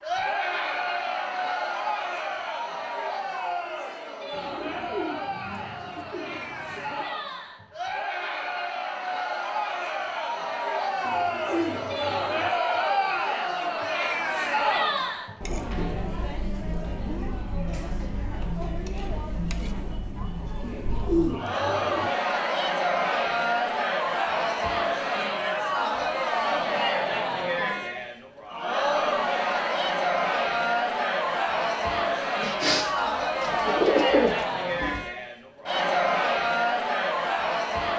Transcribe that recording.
(no speech)